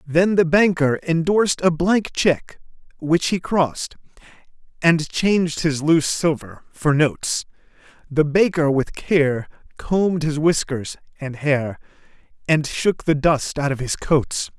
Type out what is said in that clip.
Then the banker endorsed a blank check, which he crossed, and changed his loose silver for notes. The baker with care combed his whiskers and hair, and shook the dust out of his coats.